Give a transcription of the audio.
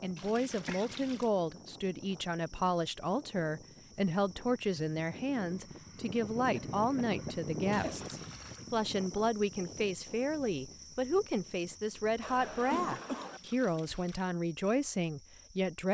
and boys of molten gold stood each on a polished altar and held torches in their hands to give light all night to the guests. Flesh and blood we can face fairly, but who can face this red-hot wrath? Heroes went on rejoicing, yet